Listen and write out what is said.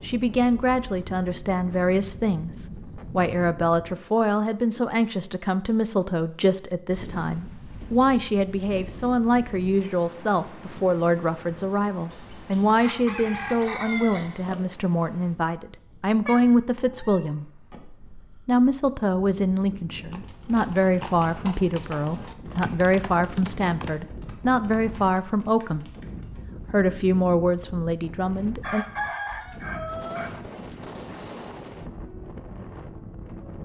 She began gradually to understand various things. Why Arabella Trefoil had been so anxious to come to Mistletoe just at this time. Why she had behaved so unlike her usual self before Lord Rufford's arrival. And why she had been so unwilling to have Mr. Morton invited. "I am going with the Fitzwilliam." Now Mistletoe was in Lincolnshire, not very far from Peterborough, not very far from Stamford, not very far from Oakham. Heard a few more words from Lady Drummond, and